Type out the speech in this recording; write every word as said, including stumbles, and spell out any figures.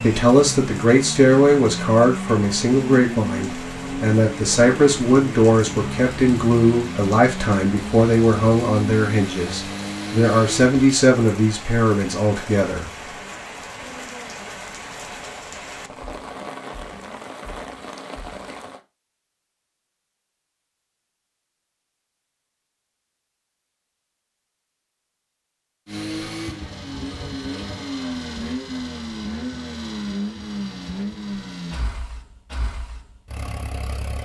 They tell us that the great stairway was carved from a single grapevine, and that the cypress wood doors were kept in glue a lifetime before they were hung on their hinges. There are seventy-seven of these pyramids altogether.